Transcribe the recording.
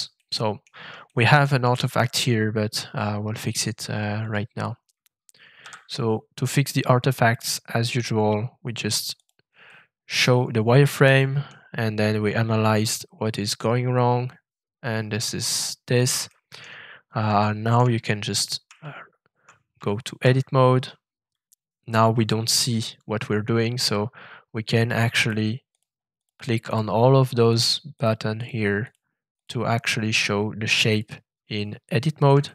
So we have an artifact here, but we'll fix it right now. So to fix the artifacts, as usual, we just show the wireframe, and then we analyze what is going wrong. And this is this. Now you can just go to edit mode. Now we don't see what we're doing, so we can actually click on all of those buttons here to actually show the shape in edit mode.